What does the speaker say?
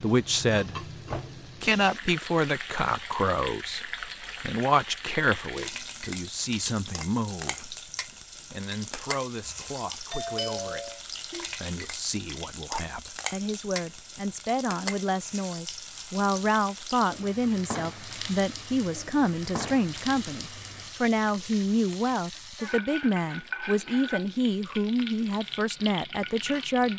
The witch said, "Get up before the cock crows, and watch carefully till you see something move, and then throw this cloth quickly over it, and you'll see what will happen." At his word, and sped on with less noise, while Ralph thought within himself that he was come into strange company, for now he knew well that the big man was even he whom he had first met at the churchyard